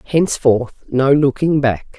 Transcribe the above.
henceforth no looking back.